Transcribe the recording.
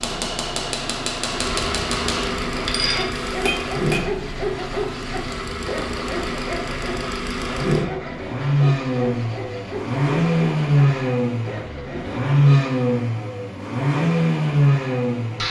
(no speech)